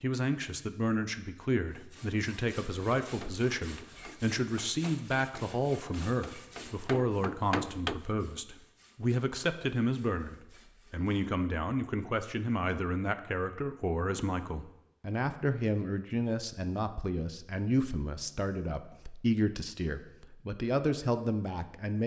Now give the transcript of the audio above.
He was anxious that Bernard should be cleared, that he should take up his rightful position, and should receive back the Hall from her, before Lord Conniston proposed. "We have accepted him as Bernard, and when you come down you can question him either in that character or as Michael." And after him Erginus and Nauplius and Euphemus started up, eager to steer. But the others held them back, and